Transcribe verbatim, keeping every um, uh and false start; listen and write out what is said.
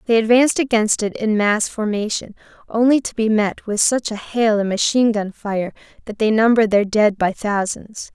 They advanced against it in mass formation, only to be met with such a hail of machine gun fire that they numbered their dead by thousands.